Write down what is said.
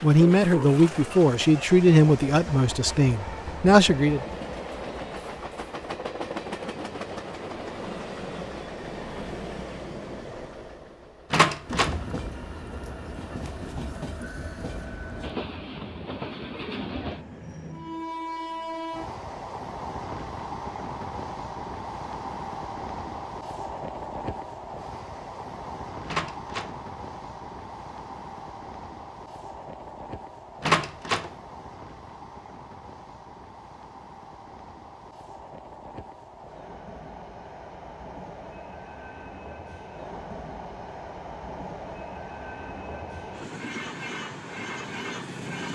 When he met her the week before, she had treated him with the utmost esteem. Now she greeted.